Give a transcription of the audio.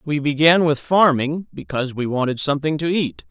We began with farming because we wanted something to eat.